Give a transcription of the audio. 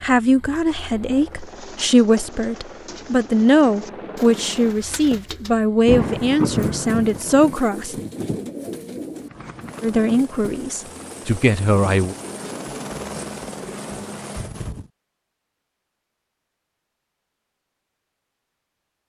"Have you got a headache?" she whispered. But the no, which she received by way of answer, sounded so cross. Further inquiries. To get her,